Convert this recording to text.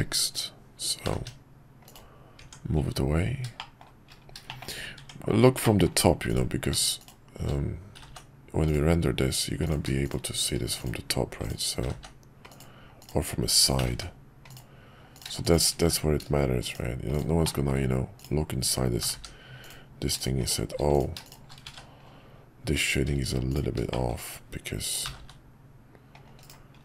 fixed, so move it away. Look from the top, you know, because when we render this, you're gonna be able to see this from the top, right? So, or from the side. So that's where it matters, right? You know, no one's gonna, you know, look inside this thing and said, oh, this shading is a little bit off because